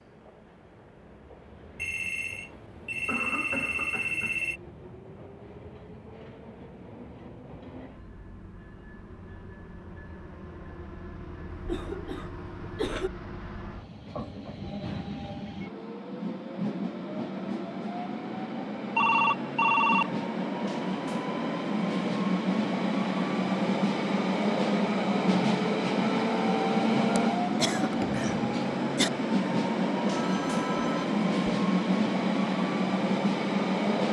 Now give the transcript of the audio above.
(no speech)